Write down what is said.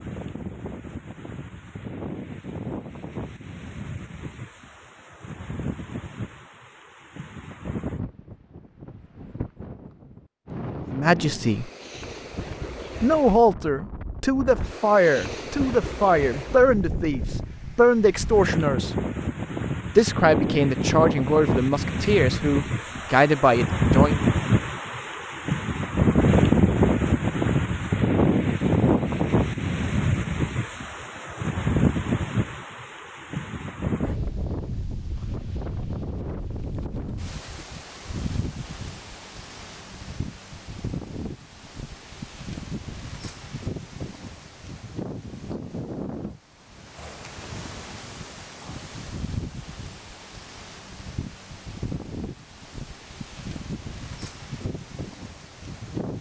Majesty. No halter! To the fire! To the fire! Burn the thieves! Burn the extortioners! This cry became the charging word for the musketeers who, guided by it, joined.